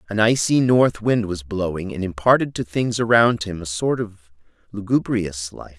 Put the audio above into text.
An icy north wind was blowing and imparted to things around him a sort of lugubrious life.